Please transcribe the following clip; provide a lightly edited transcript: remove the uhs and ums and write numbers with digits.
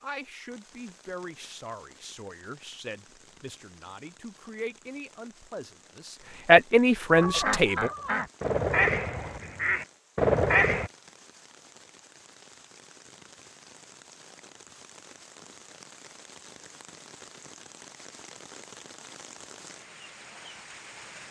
"I should be very sorry, Sawyer," said Mr. Noddy, "to create any unpleasantness at any friend's table."